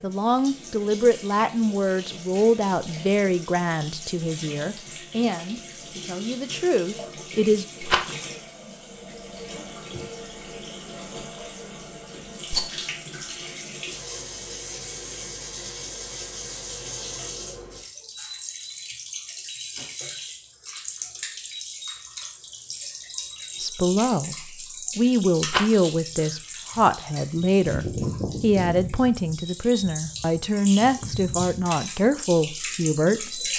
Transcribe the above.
The long, deliberate Latin words rolled out very grand to his ear, and, to tell you the truth, it is below. We will deal with this hothead later, he added, pointing to the prisoner. Thy turn next, if art not careful, Hubert.